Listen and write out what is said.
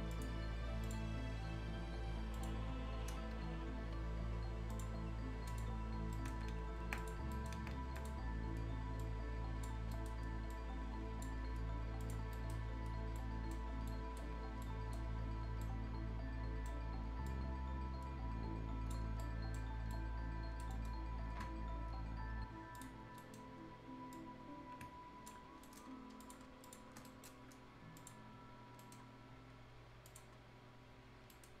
(no speech)